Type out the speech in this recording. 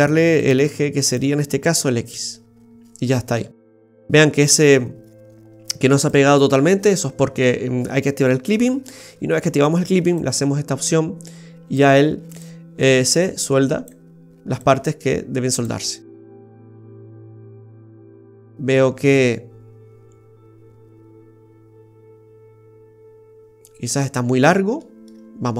darle el eje que sería en este caso el X. Y ya está ahí. Vean que que no se ha pegado totalmente, eso es porque hay que activar el clipping. Y una vez que activamos el clipping, le hacemos esta opción y ya él se suelda las partes que deben soldarse. Veo que quizás está muy largo. Vamos